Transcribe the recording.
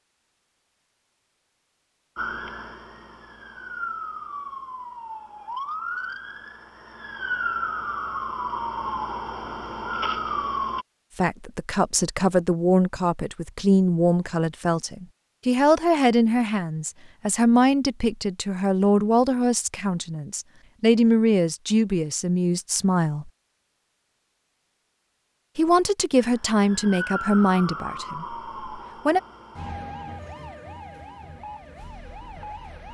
Fact that the cups had covered the worn carpet with clean, warm-coloured felting. She held her head in her hands as her mind depicted to her Lord Walderhurst's countenance Lady Maria's dubious, amused smile. He wanted to give her time to make up her mind about him.